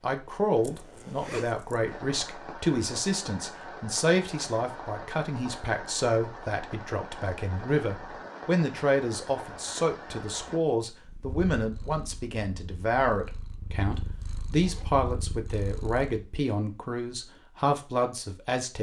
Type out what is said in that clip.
I crawled, not without great risk, to his assistance and saved his life by cutting his pack so that it dropped back in the river. When the traders offered soap to the squaws, the women at once began to devour it. Count, these pilots with their ragged peon crews, half-bloods of Aztec